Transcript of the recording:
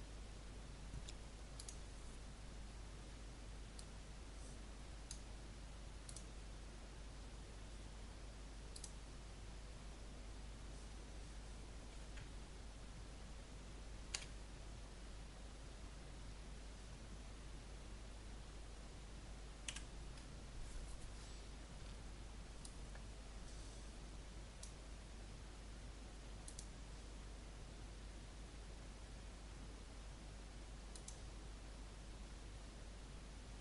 (no speech)